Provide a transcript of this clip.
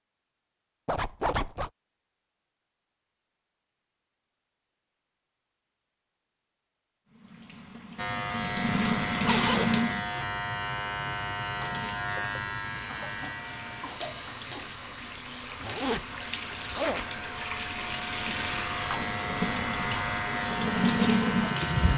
(no speech)